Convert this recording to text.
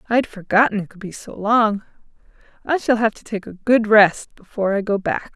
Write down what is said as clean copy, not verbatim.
I'd forgotten it could be so long. I shall have to take a good rest before I go back.